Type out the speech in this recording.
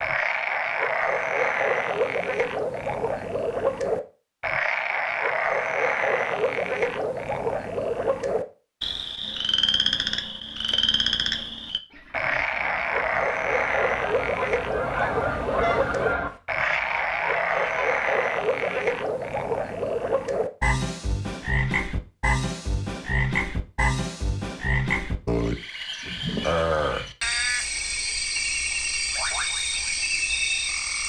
(no speech)